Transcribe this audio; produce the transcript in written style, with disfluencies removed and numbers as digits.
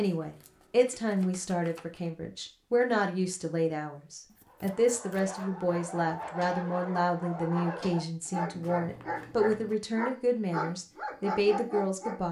Anyway, it's time we started for Cambridge. We're not used to late hours. At this, the rest of the boys laughed rather more loudly than the occasion seemed to warrant, but with a return of good manners, they bade the girls goodbye